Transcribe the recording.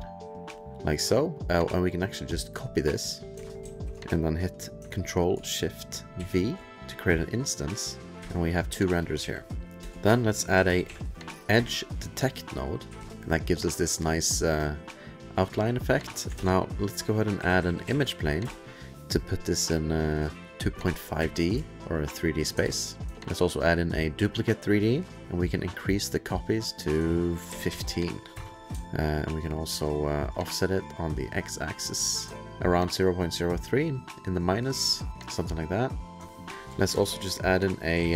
like so. And we can actually just copy this and then hit Control-Shift-V to create an instance, and we have 2 renders here. Then let's add a edge detect node, and that gives us this nice outline effect. Now let's go ahead and add an image plane to put this in 2.5D or a 3D space. Let's also add in a duplicate 3D, and we can increase the copies to 15. And we can also offset it on the x-axis around 0.03 in the minus, something like that. Let's also just add in a